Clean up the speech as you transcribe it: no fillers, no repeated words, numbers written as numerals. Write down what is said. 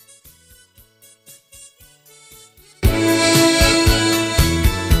(no speech)